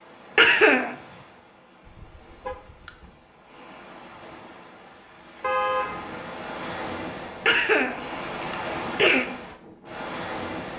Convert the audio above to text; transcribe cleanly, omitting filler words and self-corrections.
(no speech)